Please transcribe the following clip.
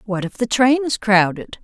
What if the train is crowded?